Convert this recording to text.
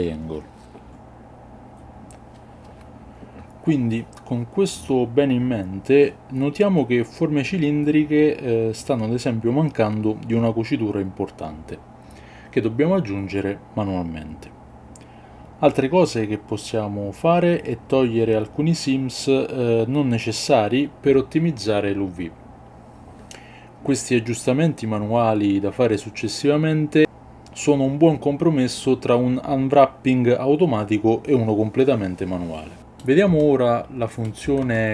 triangle. Quindi con questo bene in mente notiamo che forme cilindriche stanno ad esempio mancando di una cucitura importante che dobbiamo aggiungere manualmente. Altre cose che possiamo fare è togliere alcuni seams non necessari per ottimizzare l'UV. Questi aggiustamenti manuali da fare successivamente sono un buon compromesso tra un unwrapping automatico e uno completamente manuale. Vediamo ora la funzione